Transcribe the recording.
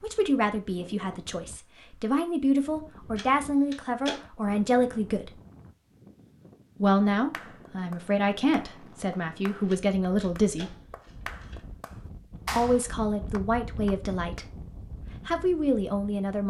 Which would you rather be if you had the choice? Divinely beautiful, or dazzlingly clever, or angelically good? Well now, I'm afraid I can't, said Matthew, who was getting a little dizzy. Always call it the white way of delight. Have we really only another